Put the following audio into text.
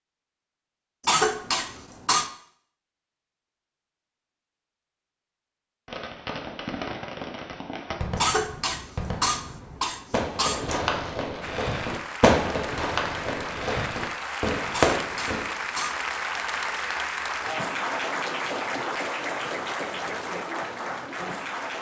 (no speech)